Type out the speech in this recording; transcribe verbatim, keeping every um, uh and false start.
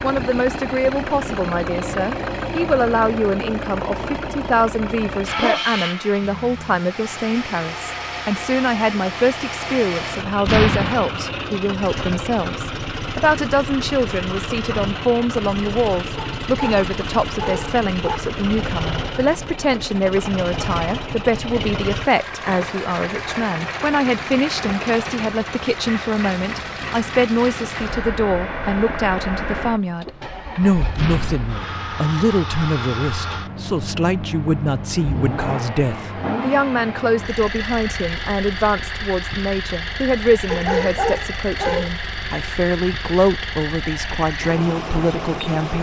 One of the most agreeable possible, my dear sir. He will allow you an income of fifty thousand livres per annum during the whole time of your stay in Paris. And soon I had my first experience of how those are helped who will help themselves. About a dozen children were seated on forms along the walls, looking over the tops of their spelling books at the newcomer. The less pretension there is in your attire, the better will be the effect, as you are a rich man. When I had finished and Kirsty had left the kitchen for a moment, I sped noiselessly to the door and looked out into the farmyard. No, no, senor. A little turn of the wrist, so slight you would not see, would cause death. The young man closed the door behind him and advanced towards the Major, who had risen when he heard steps approaching him. I fairly gloat over these quadrennial political campaigns.